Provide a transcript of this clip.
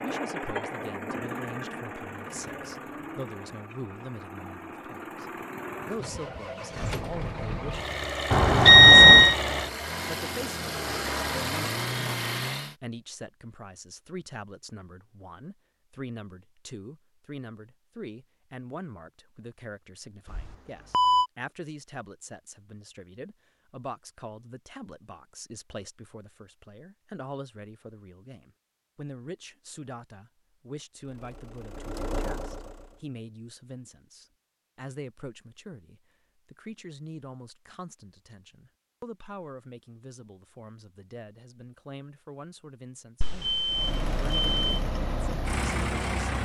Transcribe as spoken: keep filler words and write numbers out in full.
We shall suppose the game to be arranged for a party of six, though there is no rule limiting the number of players. Those silkworms have all that they wish to, but the face of it, and each set comprises three tablets numbered one, three numbered two, three numbered three, and one marked with a character signifying guess. After these tablet sets have been distributed, a box called the tablet box is placed before the first player, and all is ready for the real game. When the rich Sudatta wished to invite the Buddha to his fast, he made use of incense. As they approach maturity, the creatures need almost constant attention. Though the power of making visible the forms of the dead has been claimed for one sort of incense only,